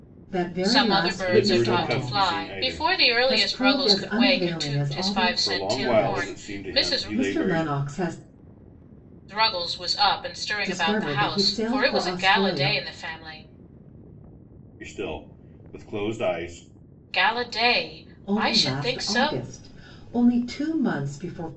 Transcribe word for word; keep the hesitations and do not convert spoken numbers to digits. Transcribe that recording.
Some other birds are taught to fly. Before the earliest Ruggles could wake and toot his five-cent tin horn, Missus Lennox has Ruggles was up and stirring about the house, for it was a gala day in the family. Still, with closed eyes. Gala day? I should think so. Only two months before